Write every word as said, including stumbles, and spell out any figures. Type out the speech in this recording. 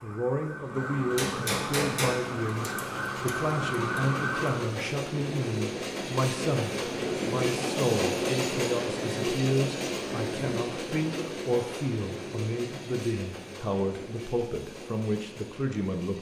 The roaring of the wheel and still bright wind, the clashing and the clanging shut me in. My son, my soul in chaos disappears. I cannot think or feel amid the din. Towered the pulpit from which the clergyman looked